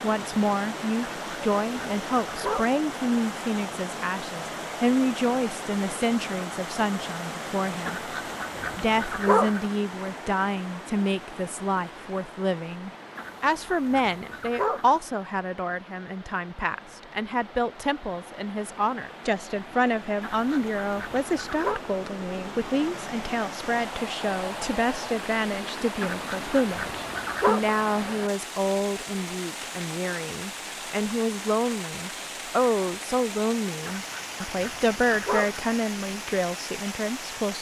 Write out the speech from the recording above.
Once more, youth, joy, and hope sprang from Phoenix's ashes and rejoiced in the centuries of sunshine before him. Death was indeed worth dying to make this life worth living. As for men, they also had adored him in time past, and had built temples in his honor. Just in front of him on the bureau was a stuffed golden wing, with wings and tail spread to show to best advantage the beautiful plumage. And now he was old and weak and weary, and he was lonely. Oh, so lonely. The bird very cunningly drills the entrance close